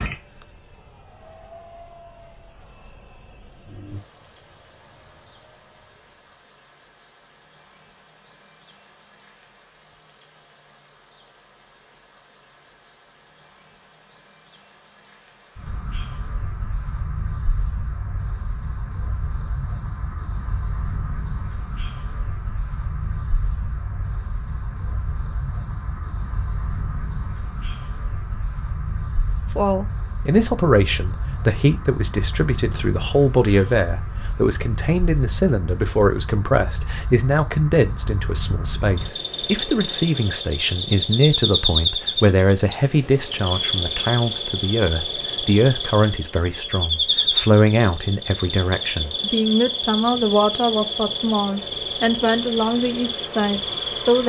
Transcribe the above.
In this operation, the heat that was distributed through the whole body of air that was contained in the cylinder before it was compressed is now condensed into a small space. If the receiving station is near to the point where there is a heavy discharge from the clouds to the earth current is very strong, flowing out in every direction. Being midsummer, the water was but small and went along the east side, so